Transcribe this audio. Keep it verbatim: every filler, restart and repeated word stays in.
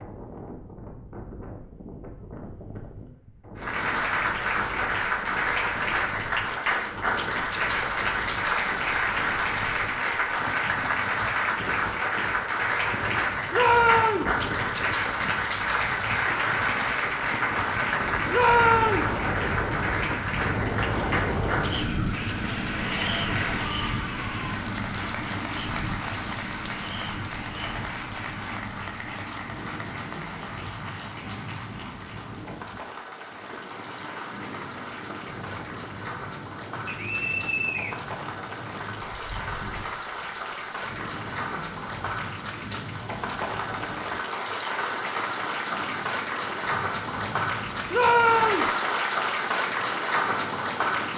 Nein!